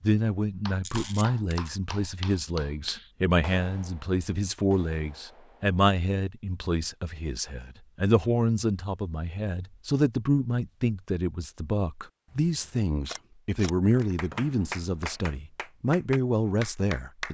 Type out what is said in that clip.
Then I went and I put my legs in place of his legs, and my hands in place of his forelegs, and my head in place of his head, and the horns on top of my head, so that the brute might think that it was the buck. These things, if they were merely the grievances of the study, might very well rest there.